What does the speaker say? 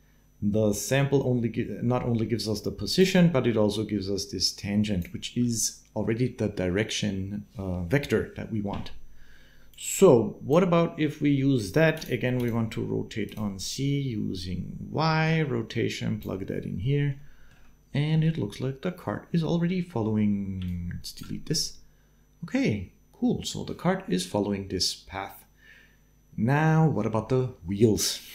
The sample not only gives us the position, but it also gives us this tangent, which is already the direction vector that we want. So what about if we use that? Again, we want to rotate on C using Y rotation, plug that in here. And it looks like the cart is already following. Let's delete this. Okay, cool. So the cart is following this path. Now, what about the wheels?